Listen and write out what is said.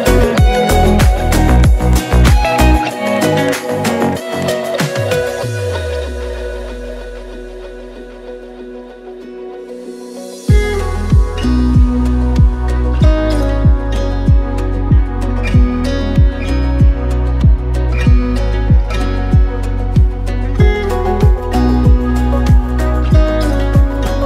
(no speech)